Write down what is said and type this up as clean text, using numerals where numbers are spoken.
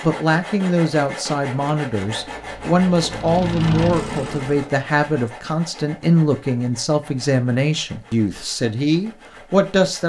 but lacking those outside monitors, one must all the more cultivate the habit of constant in-looking and self-examination. "Youth," said he, "what dost thou